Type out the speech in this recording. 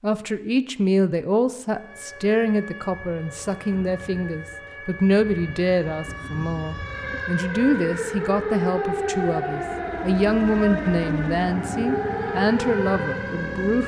After each meal they all sat staring at the copper and sucking their fingers, but nobody dared ask for more. And to do this he got the help of two others, a young woman named Nancy and her lover, a brutal